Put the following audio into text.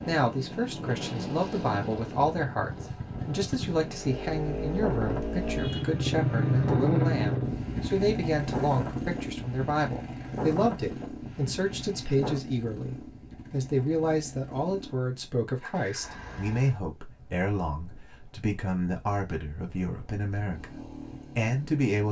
Now, these first Christians loved the Bible with all their hearts, and just as you like to see hanging in your room a picture of the Good Shepherd and the little lamb, so they began to long for pictures from their Bible. They loved it, and searched its pages eagerly, as they realized that all its words spoke of Christ. We may hope, ere long, to become the arbiter of Europe and America, and to be able